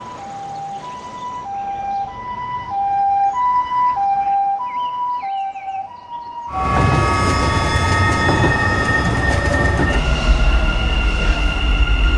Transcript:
(no speech)